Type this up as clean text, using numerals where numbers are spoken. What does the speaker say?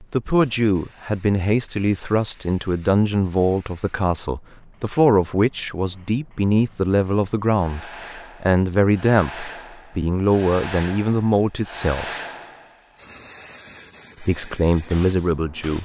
The poor Jew had been hastily thrust into a dungeon vault of the castle, the floor of which was deep beneath the level of the ground, and very damp, being lower than even the moat itself. Exclaimed the miserable Jew,